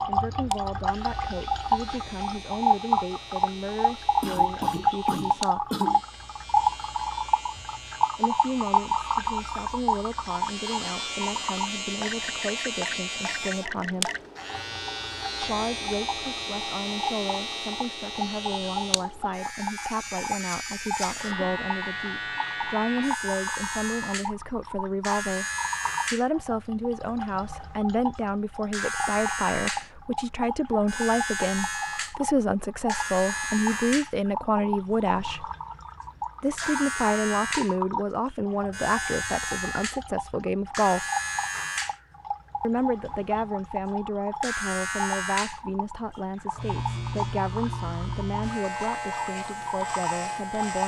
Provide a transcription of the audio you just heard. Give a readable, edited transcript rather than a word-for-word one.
and Verkenwald donned that coat, he would become his own living bait for the murderous fury of the creature he saw. In a few moments, between stopping the little car and getting out, the next Hun had been able to close the distance and spring upon him. Claws raked his left arm and shoulder, something struck him heavily along the left side, and his cap light went out as he dropped and rolled under the Jeep, drawing in his legs and fumbling under his coat for the revolver. He let himself into his own house and bent down before his expired fire, which he tried to blow into life again. This was unsuccessful, and he breathed in a quantity of wood ash. This dignified and lofty mood was often one of the after-effects of an unsuccessful game of golf. He remembered that the Gavrin family derived their power from their vast Venus-Totlands estates, that Gavrin Sarn, the man who had brought this thing to the fourth level, had been born